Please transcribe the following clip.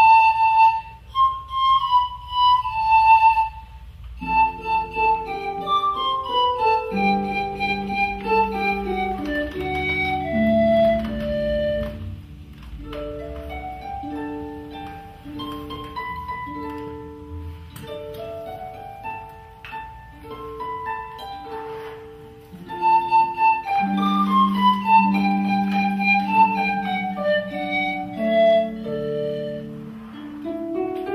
(no speech)